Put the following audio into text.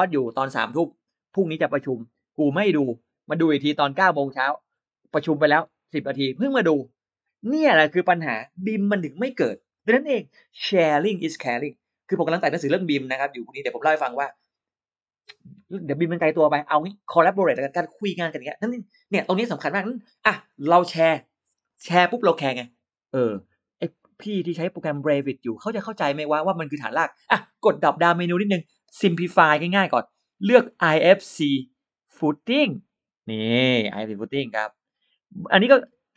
อยู่ตอน3 ทุ่มพรุ่งนี้จะประชุมกูไม่ดูมาดูอีกทีตอน9 โมงเช้าประชุมไปแล้ว10 นาทีเพิ่งมาดูเนี่ยแหละคือปัญหาบีมมันถึงไม่เกิดดังนั้นเอง sharing is caring คือผมกำลังแต่งหนังสือเรื่องบีมนะครับอยู่พรุ่งนี้เดี๋ยวผมเล่าให้ฟังว่าเดี๋ยวบีมมันไกลตัวไปเอางี้ collaborate กันการคุยงานกันอย่างเงี้ยนั่นเนี่ยตรงนี้สำคัญมากเราแชร์ปุ๊บเราแคร์ไงไอพี่ที่ใช้โปรแกรม Revit อยู่เขาจะเข้าใจไหมว่ามันคือฐานรากกดดับดาวเมนูนิดนึง simplify ง่ายๆก่อนเลือก IFC footing นี่ IFC footing ครับอันนี้ก็